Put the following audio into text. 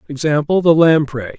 Example, the lamprey.